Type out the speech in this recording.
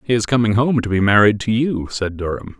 "He is coming home to be married to you," said Durham.